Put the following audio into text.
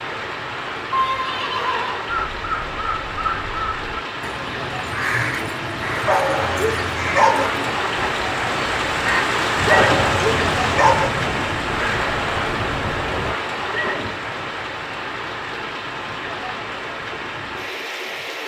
(no speech)